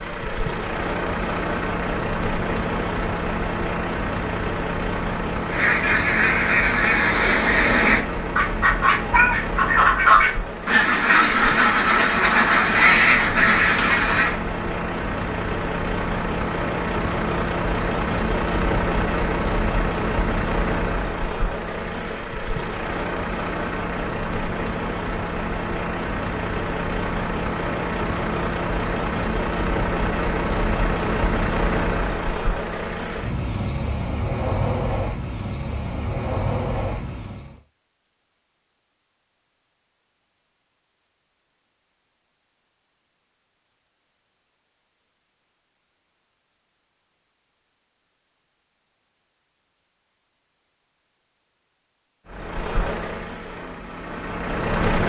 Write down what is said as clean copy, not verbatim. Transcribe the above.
(no speech)